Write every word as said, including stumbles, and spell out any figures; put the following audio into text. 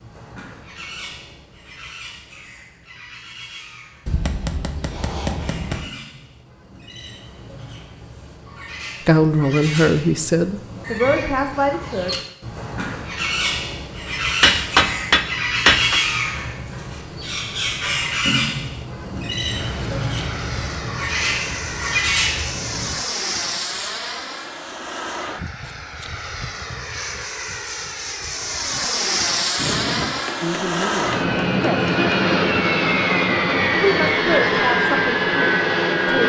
"Scoundrel in her," he said. The bird passed by the church. Yes. We must first have something to eat.